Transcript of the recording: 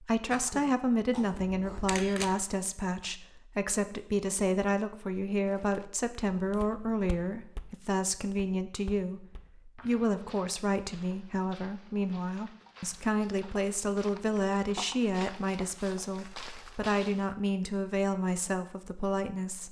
I trust I have omitted nothing in reply to your last dispatch, except it be to say that I look for you here about September or earlier, if that's convenient to you. You will of course write to me, however, meanwhile. Has kindly placed a little villa at Ischia at my disposal, but I do not mean to avail myself of the politeness.